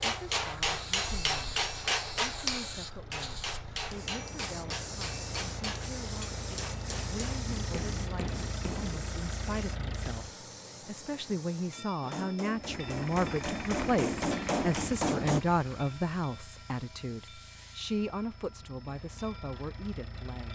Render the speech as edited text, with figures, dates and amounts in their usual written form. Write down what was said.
At the start of looking round, 18 separate ways, is Mr. Bell's kind and sincere welcome, winning him over to like almost in spite of himself, especially when he saw how naturally Margaret took her place as sister and daughter of the house attitude, she on a footstool by the sofa where Edith lay.